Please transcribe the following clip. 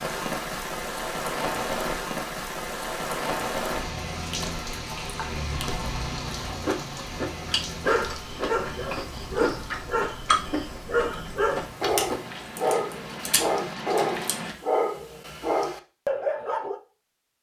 (no speech)